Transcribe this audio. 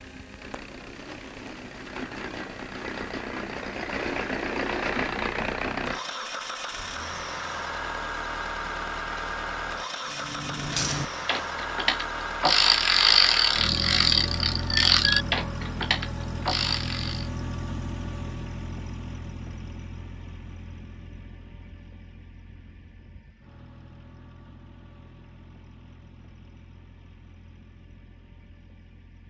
(no speech)